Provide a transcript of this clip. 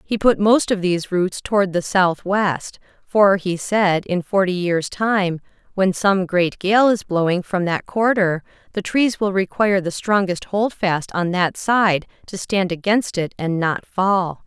He put most of these routes toward the southwest, for, he said, in 40 years' time, when some great gale is blowing from that quarter, the trees will require the strongest holdfast on that side to stand against it and not fall.